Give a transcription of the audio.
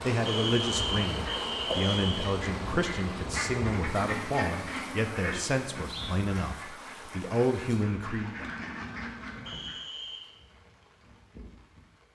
They had a religious flaming. The unintelligent Christian could sing them without a qualm, yet their sense was plain enough. The old human creed